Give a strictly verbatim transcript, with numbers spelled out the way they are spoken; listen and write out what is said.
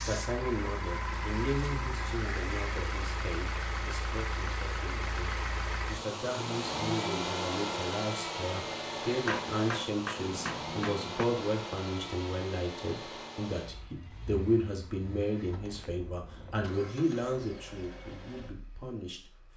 Sasani nodded, renaming his tomb in the north of his cave the spot Mister indicated. Mister Darcy's room was underneath a large square filled with ancient trees. It was both well furnished and well lighted, in that he, the will has been made in his favor, and when he learns the truth, he will be punished